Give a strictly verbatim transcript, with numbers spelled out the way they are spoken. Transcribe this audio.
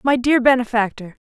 My dear benefactor,